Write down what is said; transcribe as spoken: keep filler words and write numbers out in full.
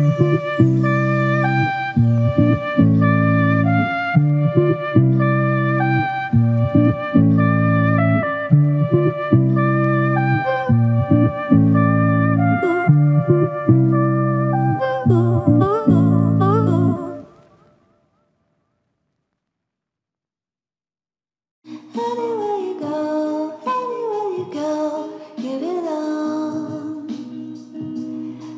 (no speech)